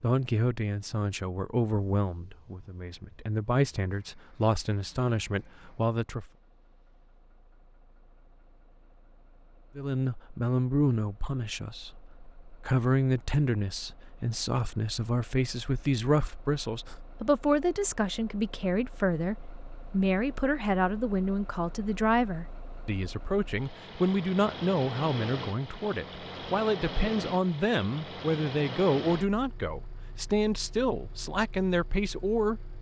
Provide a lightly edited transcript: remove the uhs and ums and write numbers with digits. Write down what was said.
Don Quixote and Sancho were overwhelmed with amazement, and the bystanders lost in astonishment, while the villain Malambruno punish us, covering the tenderness and softness of our faces with these rough bristles. But before the discussion could be carried further, Mary put her head out of the window and called to the driver. He is approaching when we do not know how men are going toward it, while it depends on them whether they go or do not go, stand still, slacken their pace, or